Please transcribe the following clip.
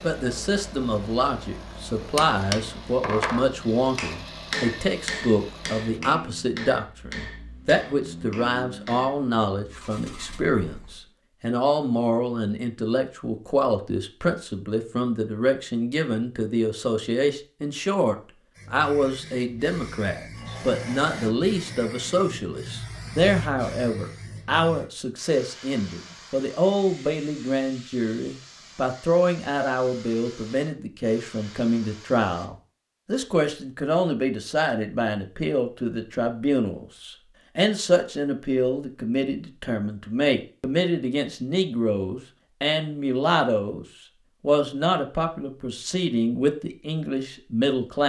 But the system of logic supplies what was much wanted, a textbook of the opposite doctrine, that which derives all knowledge from experience, and all moral and intellectual qualities principally from the direction given to the association. In short, I was a Democrat, but not the least of a socialist. There, however, our success ended, for the Old Bailey grand jury, by throwing out our bill, prevented the case from coming to trial. This question could only be decided by an appeal to the tribunals, and such an appeal the committee determined to make. Committed against Negroes and mulattoes was not a popular proceeding with the English middle class.